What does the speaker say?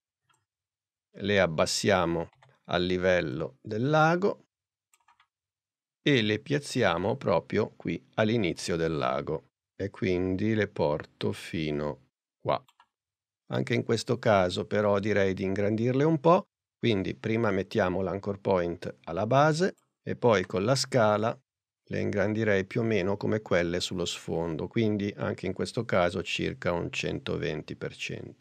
le abbassiamo al livello del lago e le piazziamo proprio qui all'inizio del lago e quindi le porto fino qua. Anche in questo caso però direi di ingrandirle un po', quindi prima mettiamo l'anchor point alla base e poi con la scala le ingrandirei più o meno come quelle sullo sfondo, quindi anche in questo caso circa un 120%.